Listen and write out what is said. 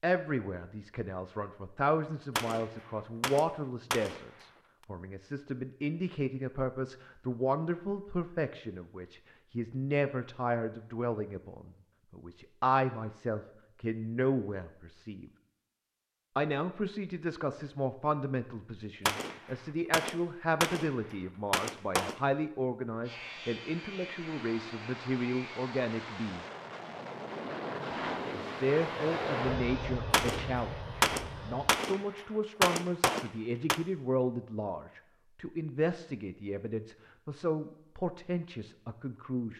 Everywhere these canals run for thousands of miles across waterless deserts, forming a system and indicating a purpose, the wonderful perfection of which he is never tired of dwelling upon, but which I myself can nowhere perceive. I now proceed to discuss his more fundamental position as to the actual habitability of Mars by a highly organized and intellectual race of material organic beings. Therefore of the nature of a challenge, not so much to astronomers as to the educated world at large, to investigate the evidence for so portentous a conclusion.